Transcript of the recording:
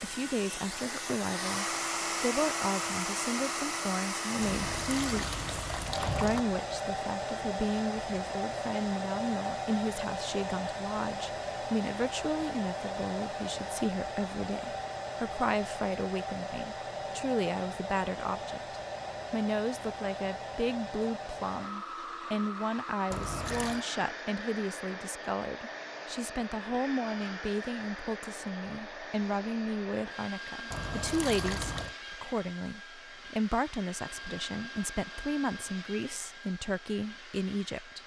A few days after her arrival, Gilbert Osmond descended from Florence and remained 2 weeks, during which the fact of her being with his old friend Madame Knott, in whose house she had gone to lodge, made it virtually inevitable that he should see her every day. Her cry of fright awakened me. Truly, I was a battered object. My nose looked like a big blue plum, and one eye was swollen shut and hideously discolored. She spent the whole morning bathing and poulticing me, and rubbing me with arnica. The 2 ladies, accordingly, embarked on this expedition and spent 3 months in Greece, in Turkey, in Egypt.